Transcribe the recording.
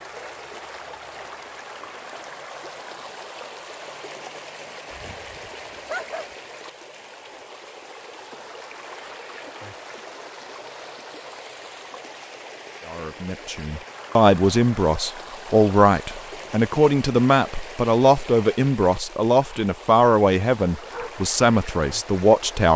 Of Neptune. Tide was Imbros, all right, and according to the map, but aloft over Imbros, aloft in a faraway heaven, was Samothrace, the watchtower